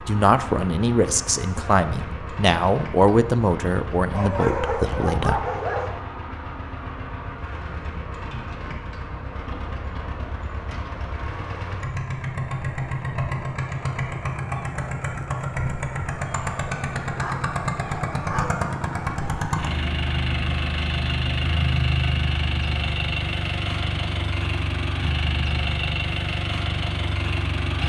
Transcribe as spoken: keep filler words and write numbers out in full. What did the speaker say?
Do not run any risks in climbing, now or with the motor or in the boat, little Leda.